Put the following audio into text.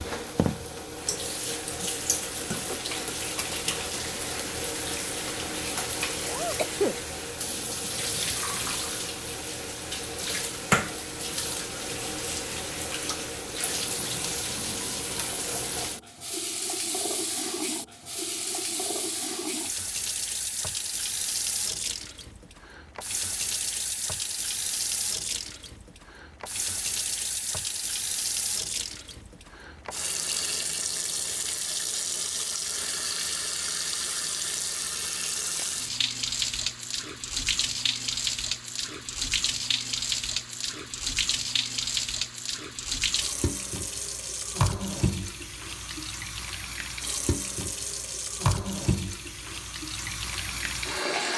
(no speech)